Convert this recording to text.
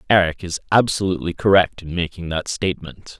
Eric is absolutely correct in making that statement.